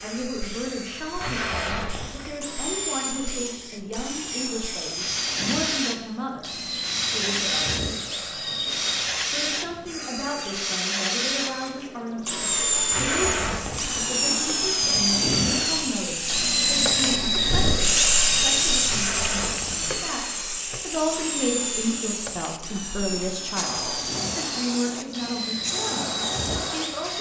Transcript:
and we would learn of Shaw's inquiry if there is anyone who hates a young English lady more than does her mother, to which her answer, "There is something about this grandmother that arouses our antipathy. It is, because of the insistence on mutual notice that is being expected, especially from such an excellent sex, has already made its influence felt since earliest childhood. This dream work is not only formal, it is also